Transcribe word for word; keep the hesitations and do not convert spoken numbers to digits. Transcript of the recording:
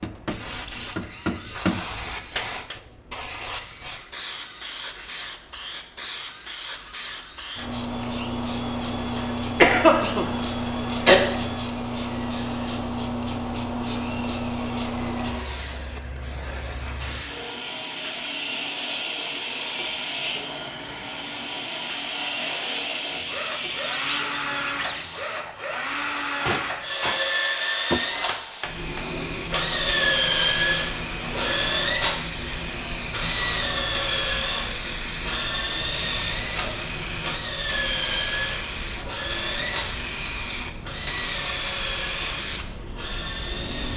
(no speech)